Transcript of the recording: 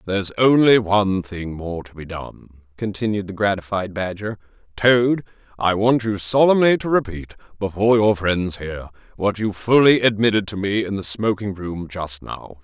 "There's only one thing more to be done," continued the gratified Badger. "Toad, I want you solemnly to repeat, before your friends here, what you fully admitted to me in the smoking room just now."